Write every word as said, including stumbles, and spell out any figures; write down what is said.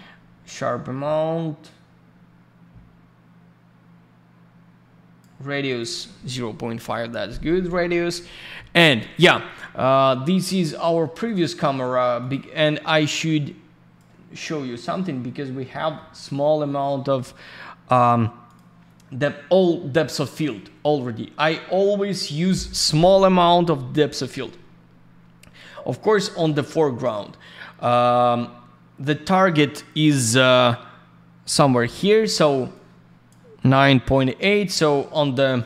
sharp amount, radius zero point five, that's good radius. And yeah, uh, this is our previous camera, and I should show you something because we have small amount of um, depth, all depths of field already. I always use small amount of depths of field, of course, on the foreground. Um, the target is uh, somewhere here, so nine point eight. So on the